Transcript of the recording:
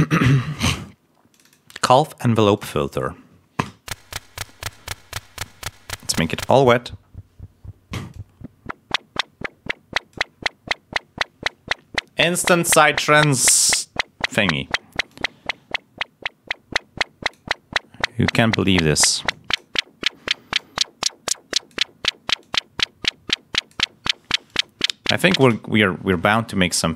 Calf envelope filter. Let's make it all wet. Instant side trans thingy. You can't believe this. I think we're bound to make some